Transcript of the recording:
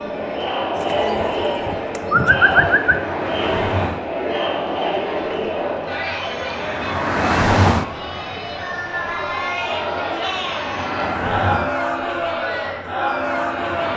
(no speech)